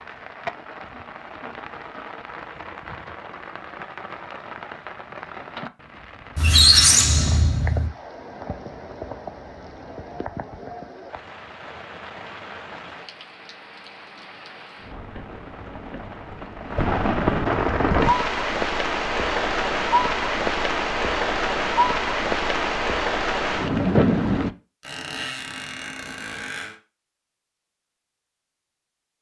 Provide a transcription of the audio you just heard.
(no speech)